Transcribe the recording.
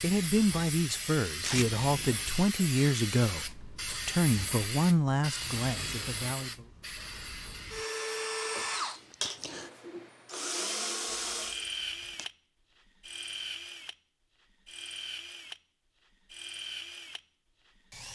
It had been by these firs he had halted 20 years ago, turning for one last glance at the valley below.